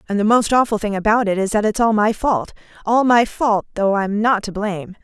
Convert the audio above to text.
And the most awful thing about it is that it's all my fault. All my fault, though I'm not to blame.